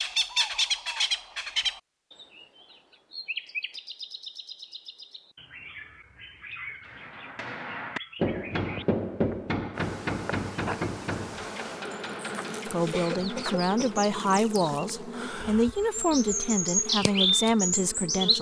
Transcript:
Building surrounded by high walls, and the uniformed attendant, having examined his credentials,